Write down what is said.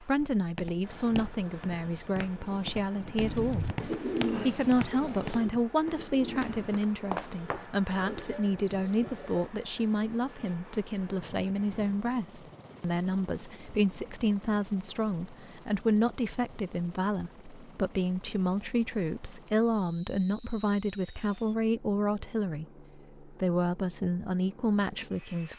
Brandon, I believe, saw nothing of Mary's growing partiality at all. He could not help but find her wonderfully attractive and interesting, and perhaps it needed only the thought that she might love him to kindle a flame in his own breast. Their numbers, being 16,000 strong, and were not defective in valour, but being tumultuary troops, ill-armed, and not provided with cavalry or artillery, they were but an unequal match for the king's